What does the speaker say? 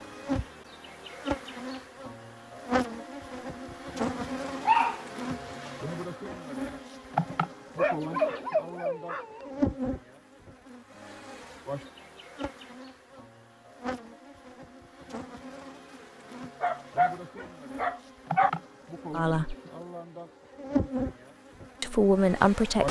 For women unprotected.